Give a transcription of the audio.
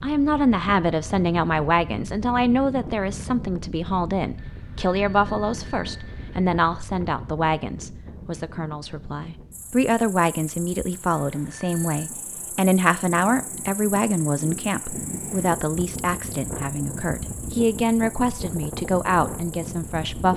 I am not in the habit of sending out my wagons until I know that there is something to be hauled in. Kill your buffaloes first, and then I'll send out the wagons, was the colonel's reply. 3 other wagons immediately followed in the same way, and in half an hour, every wagon was in camp, without the least accident having occurred. He again requested me to go out and get some fresh buffalo